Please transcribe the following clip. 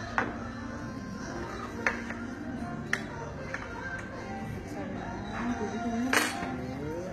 (no speech)